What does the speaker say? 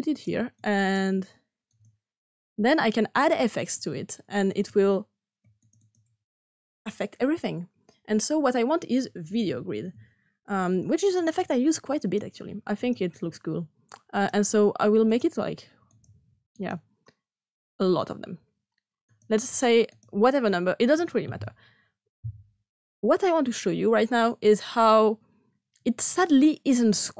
it here, and then I can add effects to it, and it will affect everything. And so what I want is video grid, which is an effect I use quite a bit actually. I think it looks cool. And so I will make it like, yeah, a lot of them. Let's say whatever number, it doesn't really matter. What I want to show you right now is how it sadly isn't